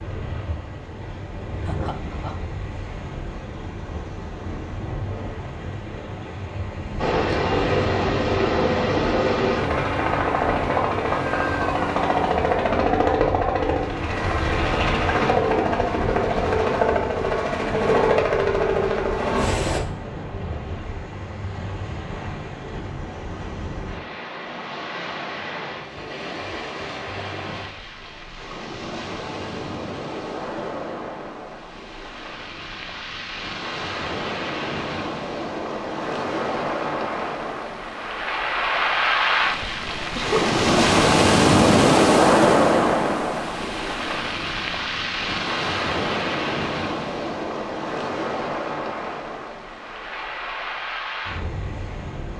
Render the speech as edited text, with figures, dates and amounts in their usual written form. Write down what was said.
(no speech)